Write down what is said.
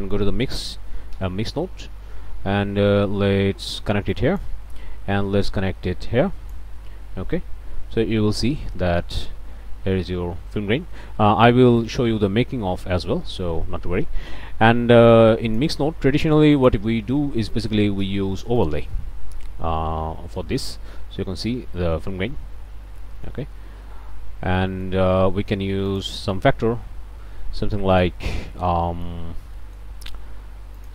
Go to the mix node, and let's connect it here, and let's connect it here. Okay, so you will see that here is your film grain. I will show you the making of as well, so not to worry. And in mix node, traditionally what we do is basically we use overlay for this, so you can see the film grain. Okay, and we can use some factor, something like